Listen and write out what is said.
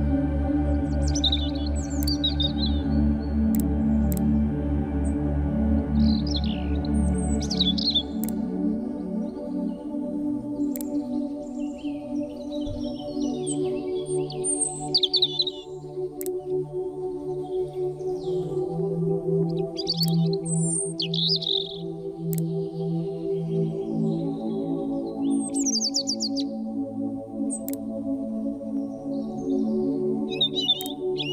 (no speech)